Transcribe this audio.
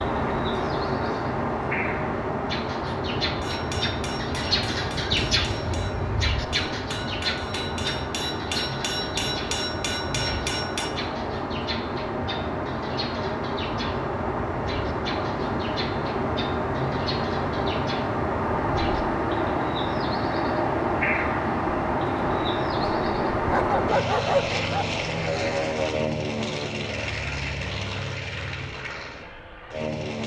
(no speech)